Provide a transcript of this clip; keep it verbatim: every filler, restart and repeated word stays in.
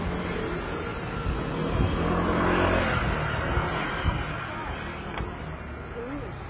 (no speech)